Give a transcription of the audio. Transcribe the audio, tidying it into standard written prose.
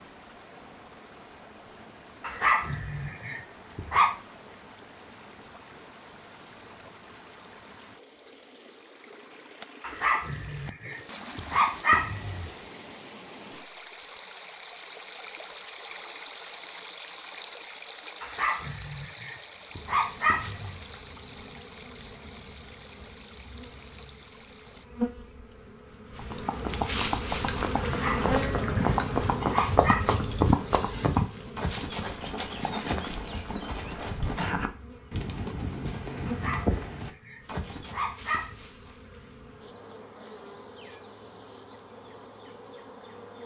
(no speech)